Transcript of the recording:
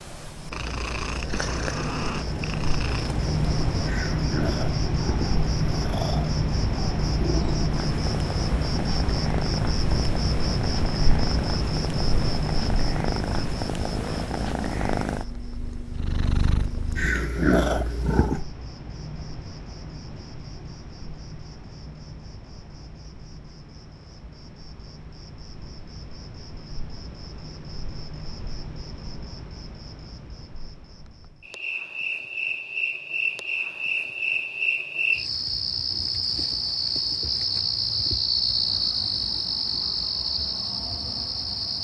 (no speech)